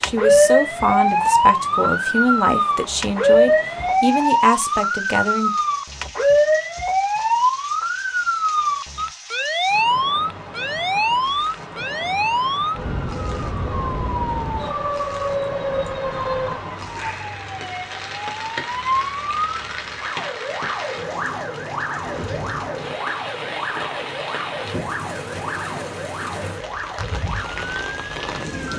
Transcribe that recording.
She was so fond of the spectacle of human life that she enjoyed even the aspect of gathering.